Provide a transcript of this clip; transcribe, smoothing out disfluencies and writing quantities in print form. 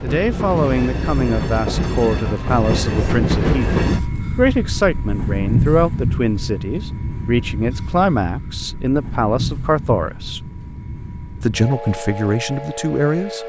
The day following the coming of Vaskor to the palace of the Prince of Heathcliff, great excitement reigned throughout the twin cities, reaching its climax in the palace of Carthoris. The general configuration of the two areas